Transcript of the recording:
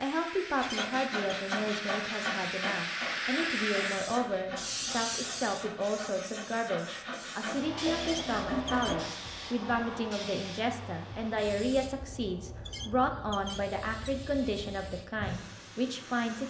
A healthy puppy hardly ever knows when it has had enough, and it will, moreover, stuff itself with all sorts of garbage, acidity of the stomach follows, with vomiting of the ingesta, and diarrhea succeeds, brought on by the acrid condition of the kind, which finds